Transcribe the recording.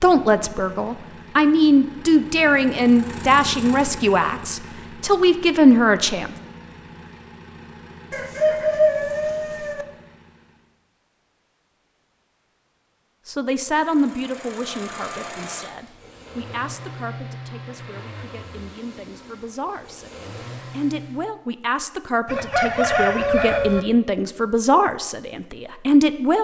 Don't let's burgle. I mean, do daring and dashing rescue acts, till we've given her a chance. So they sat on the beautiful wishing carpet instead. We asked the carpet to take us where we could get Indian things for bazaars. And it will. We asked the carpet to take us where we could get Indian things for bazaars, said Anthea. And it will.